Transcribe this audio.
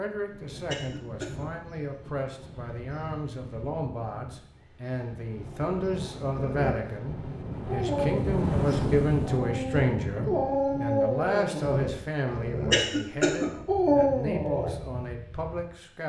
Frederick II was finally oppressed by the arms of the Lombards and the thunders of the Vatican. His kingdom was given to a stranger, and the last of his family was beheaded at Naples on a public scaffold.